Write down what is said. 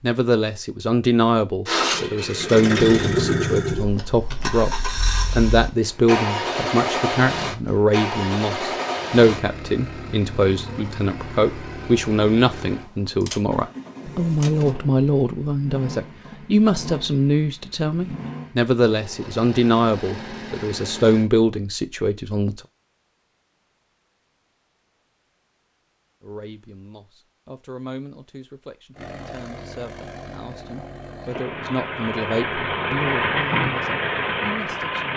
Nevertheless, it was undeniable that there was a stone building situated on the top of the rock, and that this building had much the character of an Arabian mosque. "No, Captain," interposed Lieutenant Procope, "we shall know nothing until tomorrow." "Oh, my lord," whined Isaac, "you must have some news to tell me." Nevertheless, it was undeniable that there was a stone building situated on the top of the Arabian mosque. After a moment or two's reflection, he turned to Servadac and asked him whether it was not the middle of April. "Lord," whined Isaac, "you must have some